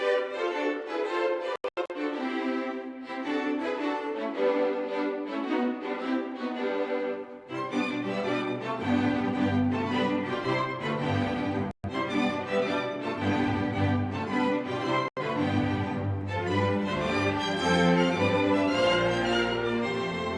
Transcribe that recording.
(no speech)